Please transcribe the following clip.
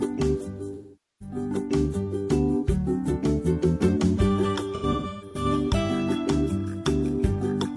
(no speech)